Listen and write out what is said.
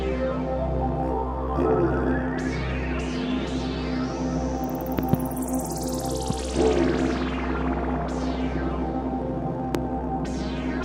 (no speech)